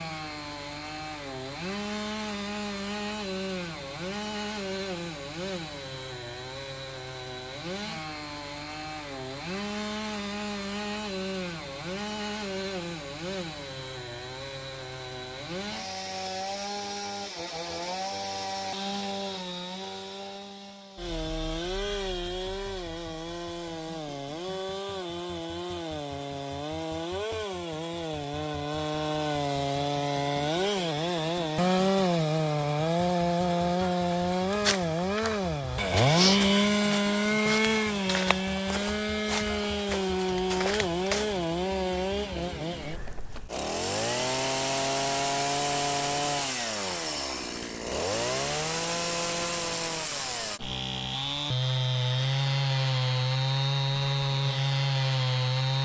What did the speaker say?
(no speech)